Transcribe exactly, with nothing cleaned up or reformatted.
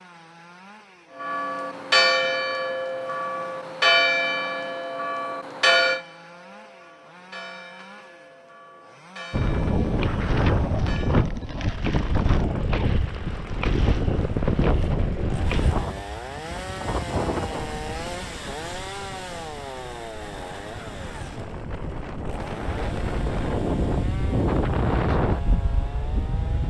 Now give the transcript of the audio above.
(no speech)